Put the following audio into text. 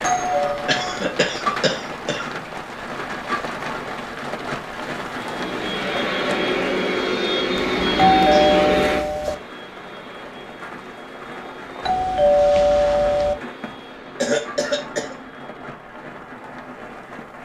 (no speech)